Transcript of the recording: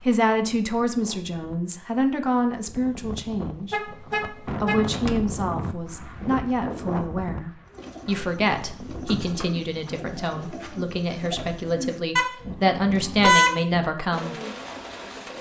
His attitude towards Mr. Jones had undergone a spiritual change, of which he himself was not yet fully aware. "You forget," he continued in a different tone, looking at her speculatively, "that understanding may never come."